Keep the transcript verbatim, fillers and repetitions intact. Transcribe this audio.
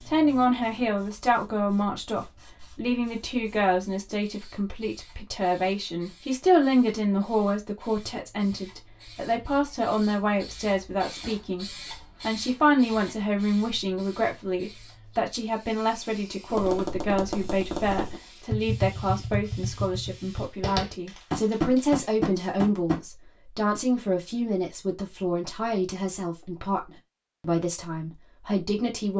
Turning on her heel, the stout girl marched off, leaving the two girls in a state of complete perturbation. She still lingered in the hall as the quartette entered, but they passed her on their way upstairs without speaking, and she finally went to her room wishing, regretfully, that she had been less ready to quarrel with the girls who bade fair to lead their class both in scholarship and popularity. So the Princess opened her own balls, dancing for a few minutes with the floor entirely to herself and partner. By this time her dignity